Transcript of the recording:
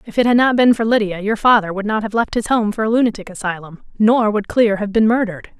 If it had not been for Lydia, your father would not have left his home for a lunatic asylum, nor would Clear have been murdered.